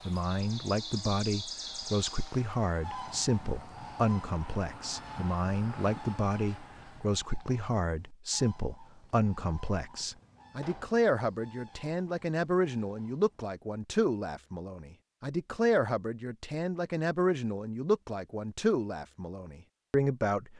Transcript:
The mind, like the body, grows quickly hard, simple, uncomplex. The mind, like the body, grows quickly hard, simple, uncomplex. I declare, Hubbard, you're tanned like an aboriginal and you look like one too, laughed Maloney. I declare, Hubbard, you're tanned like an aboriginal and you look like one too, laughed Maloney. Bring about